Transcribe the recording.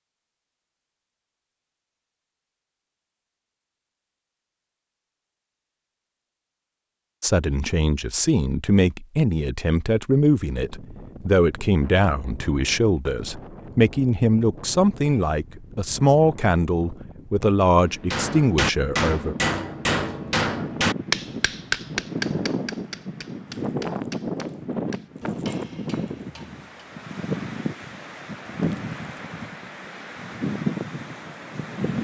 Sudden change of scene to make any attempt at removing it, though it came down to his shoulders, making him look something like a small candle with a large extinguisher over.